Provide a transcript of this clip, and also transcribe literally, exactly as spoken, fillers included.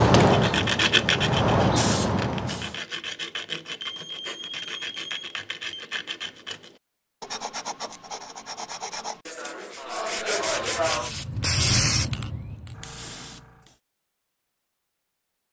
(no speech)